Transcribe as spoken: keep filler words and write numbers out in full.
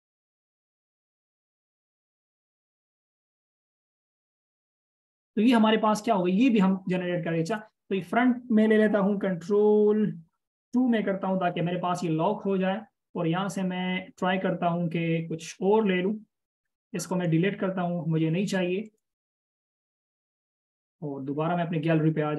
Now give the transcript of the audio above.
तो ये हमारे पास क्या होगा, ये भी हम जनरेट करेंगे। अच्छा तो ये फ्रंट में ले लेता हूँ, कंट्रोल टू में करता हूँ ताकि मेरे पास ये लॉक हो जाए, और यहाँ से मैं ट्राई करता हूँ कि कुछ और ले लूँ। इसको मैं डिलीट करता हूँ, मुझे नहीं चाहिए, और दोबारा मैं अपनी गैलरी पे आ